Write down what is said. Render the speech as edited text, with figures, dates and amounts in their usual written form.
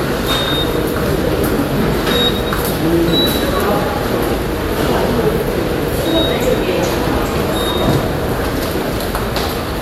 (no speech)